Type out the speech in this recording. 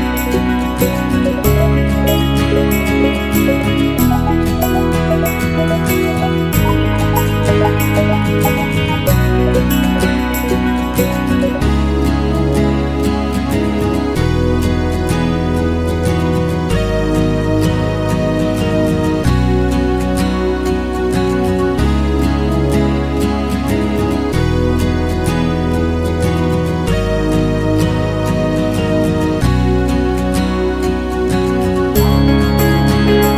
(no speech)